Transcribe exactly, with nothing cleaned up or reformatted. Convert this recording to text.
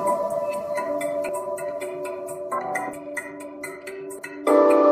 (no speech)